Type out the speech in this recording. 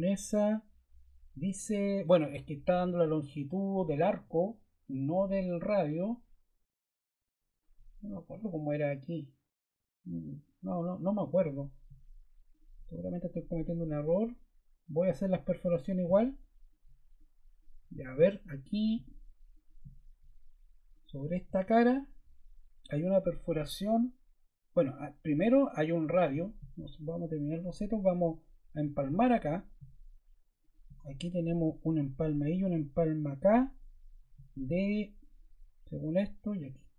Esa dice, bueno, es que está dando la longitud del arco, no del radio. No me acuerdo cómo era aquí. No me acuerdo. Seguramente estoy cometiendo un error. Voy a hacer las perforaciones igual. Y a ver, aquí sobre esta cara hay una perforación. Bueno, primero hay un radio. Vamos a terminar el boceto. Vamos a empalmar acá. Aquí tenemos un empalme ahí y un empalme acá de, según esto, y aquí